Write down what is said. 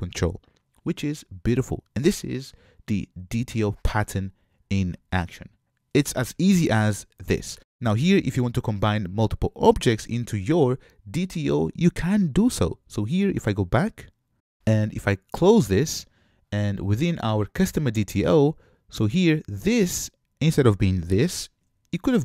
control, which is beautiful. And this is the detail pattern in action. It's as easy as this. Now here, if you want to combine multiple objects into your DTO, you can do so. So here, if I go back and if I close this, and within our customer DTO, so here, this, instead of being this, it could have